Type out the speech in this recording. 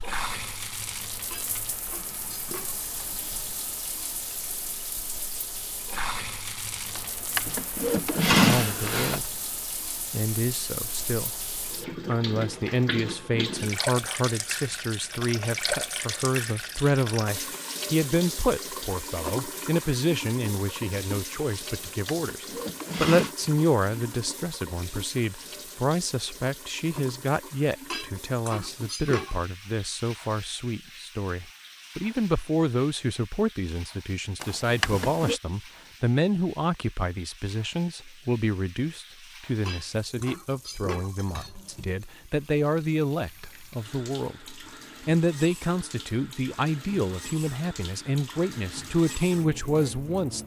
And is so still, unless the envious fates and hard-hearted sisters three have cut for her the thread of life. He had been put, poor fellow, in a position in which he had no choice but to give orders. But let Signora, the distressed one, proceed, for I suspect she has got yet to tell us the bitter part of this so far sweet story. But even before those who support these institutions decide to abolish them, the men who occupy these positions will be reduced to the necessity of throwing them off. It's dead that they are the elect of the world, and that they constitute the ideal of human happiness and greatness, to attain which was once